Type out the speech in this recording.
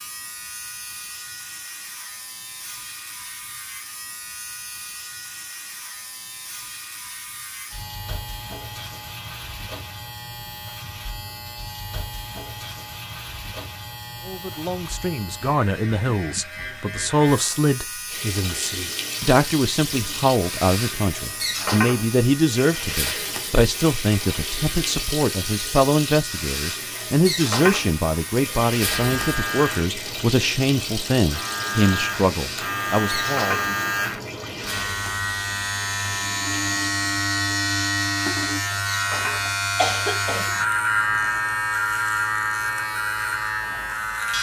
But long streams garner in the hills, but the soul of Slid is in the sea. The doctor was simply hauled out of the country, and maybe that he deserved to be. But I still think that the tepid support of his fellow investigators and his desertion by the great body of scientific workers was a shameful thing. Came a struggle. I was hauled.